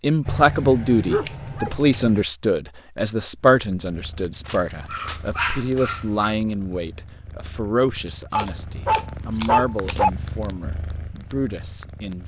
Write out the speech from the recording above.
Implacable duty. The police understood, as the Spartans understood Sparta. A pitiless lying in wait, a ferocious honesty, a marble informer, Brutus in